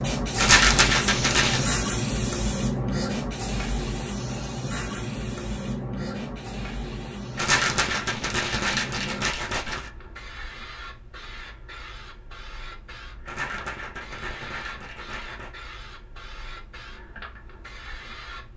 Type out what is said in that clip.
(no speech)